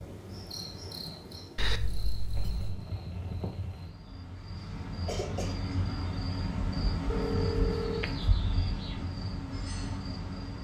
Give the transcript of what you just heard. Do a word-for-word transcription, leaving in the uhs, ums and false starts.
(no speech)